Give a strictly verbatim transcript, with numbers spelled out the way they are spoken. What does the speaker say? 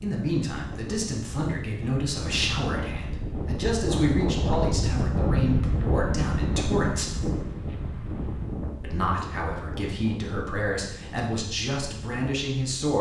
In the meantime, the distant thunder gave notice of a shower at hand, and just as we reached Polly's tower, the rain poured down in torrents. Did not, however, give heed to her prayers, and was just brandishing his sword